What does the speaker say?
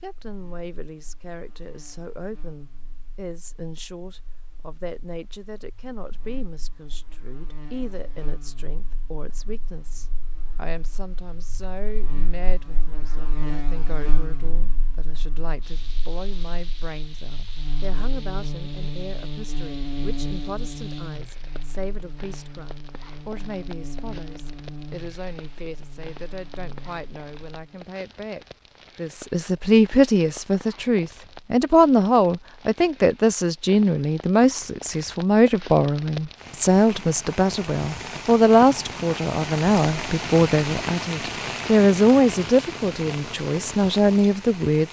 Captain Waverley's character is so open, is, in short, of that nature that it cannot be misconstrued either in its strength or its weakness. I am sometimes so mad with myself when I think over it all, that I should like to blow my brains out. There hung about him an air of mystery, which in Protestant eyes savoured of priestcraft, or it may be as follows. It is only fair to say that I don't quite know when I can pay it back. This is the plea piteous for the truth, and upon the whole I think that this is generally the most successful mode of borrowing. Sailed Mr. Butterwell for the last quarter of an hour before they were uttered. There is always a difficulty in the choice not only of the words